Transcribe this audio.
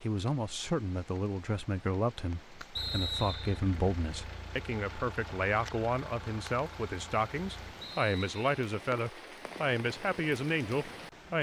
He was almost certain that the little dressmaker loved him, and the thought gave him boldness. Making a perfect Laocoon of himself with his stockings. I am as light as a feather. I am as happy as an angel.